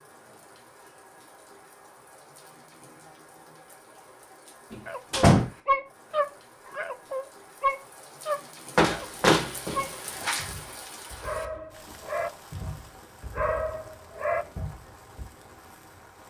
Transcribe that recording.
(no speech)